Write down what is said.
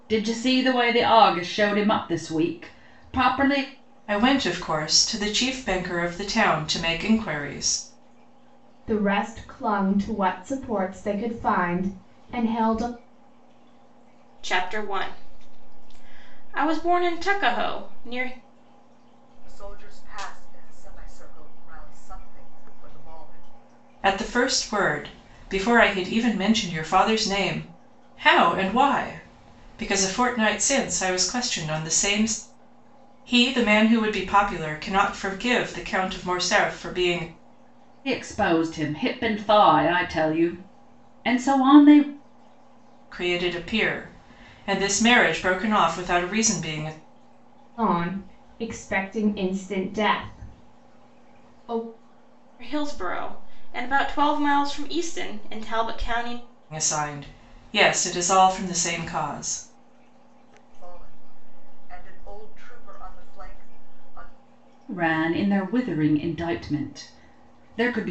Did you see the way the Argus showed him up this week? Properly? I went, of course, to the chief banker of the town to make inquiries. The rest clung to what supports they could find and held up. Chapter 1. I was born in Tuckahoe, near... The soldiers passed in a semicircle around something for the moment. At the first word, before I had even mentioned your father's name, how and why? Because a fortnight since I was questioned on the same... He, the man who would be popular, cannot forgive the Count of Morcerf for being... He exposed him, hip and thigh, I tell you. And so on they... created a peer, and this marriage broken off without a reason being... on, expecting instant death. Oh, Hillsborough, and about 12 miles from Easton, in Talbot County... Assigned. Yes, it is all from the same cause. Ran in their withering indictment. There could be